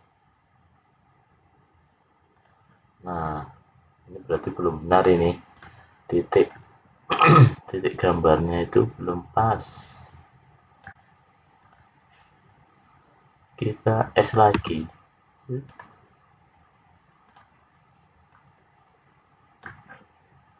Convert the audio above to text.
Nah, ini berarti belum benar ini. Titik gambarnya itu belum pas. Kita S lagi.